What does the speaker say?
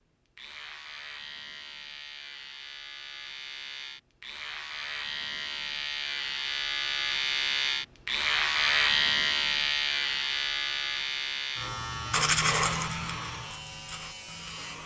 (no speech)